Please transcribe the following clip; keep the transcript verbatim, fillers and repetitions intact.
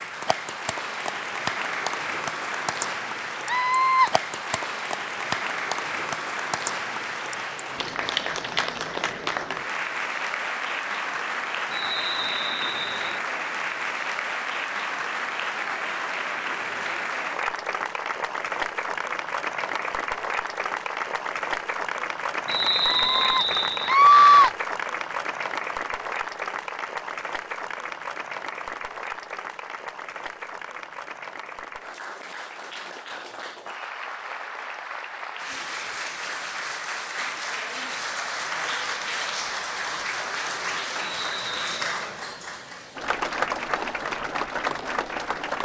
(no speech)